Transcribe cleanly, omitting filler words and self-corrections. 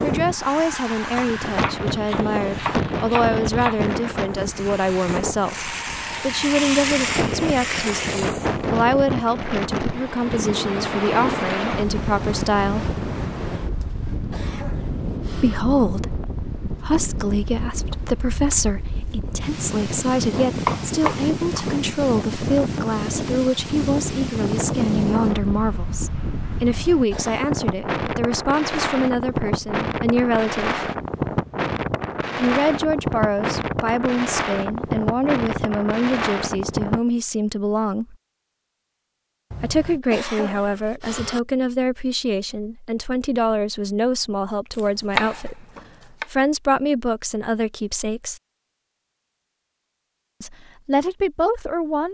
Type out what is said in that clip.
Her dress always had an airy touch, which I admired, although I was rather indifferent as to what I wore myself. But she would endeavor to fix me up tastefully, while I would help her to put her compositions for the offering into proper style. "Behold!" huskily gasped the professor, intensely excited, yet still able to control the field glass through which he was eagerly scanning yonder marvels. In a few weeks I answered it, but the response was from another person, a near relative. He read George Borrow's Bible in Spain and wandered with him among the gypsies to whom he seemed to belong. I took it gratefully, however, as a token of their appreciation, and $20 was no small help towards my outfit. Friends brought me books and other keepsakes. "Let it be both or one,"